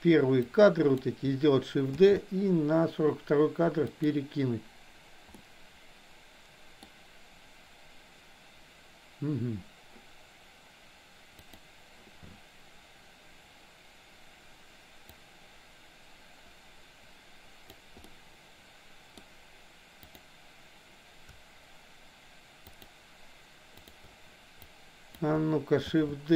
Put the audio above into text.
первый кадр, вот эти, сделать Shift-D и на 42 кадр перекинуть. Угу. А ну-ка, Shift-D.